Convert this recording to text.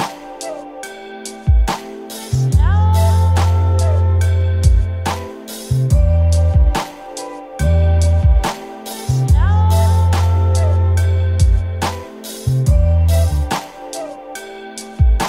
(no speech)